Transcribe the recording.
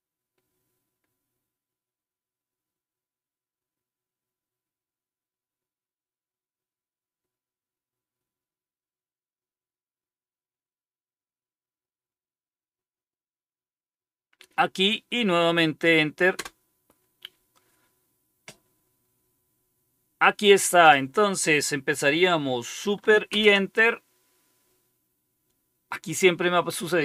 Aquí y nuevamente Enter. Aquí está, entonces empezaríamos Super y Enter. Aquí siempre me ha sucedido